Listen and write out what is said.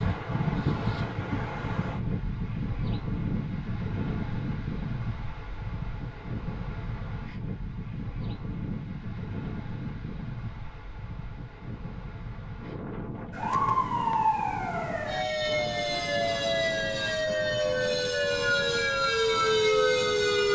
(no speech)